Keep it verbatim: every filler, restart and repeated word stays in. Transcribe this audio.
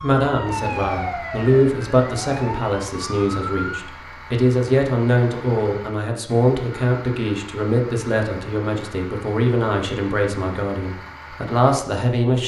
Madame, said Viola, the Louvre is but the second palace this news has reached. It is as yet unknown to all, and I have sworn to the Count de Guiche to remit this letter to your Majesty before even I should embrace my guardian. At last the heavy machine